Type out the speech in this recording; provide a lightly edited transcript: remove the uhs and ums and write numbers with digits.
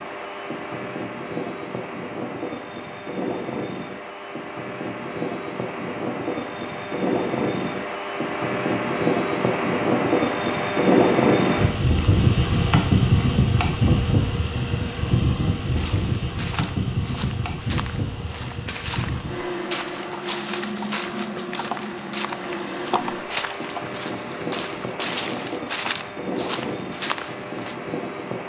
(no speech)